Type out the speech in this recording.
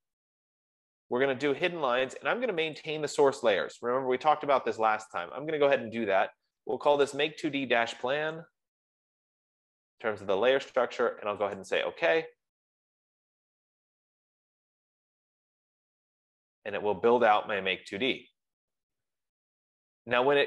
We're going to do hidden lines, and I'm going to maintain the source layers. Remember, we talked about this last time. I'm going to go ahead and do that. We'll call this make 2D-plan in terms of the layer structure, and I'll go ahead and say OK. And it will build out my make 2D. Now, when it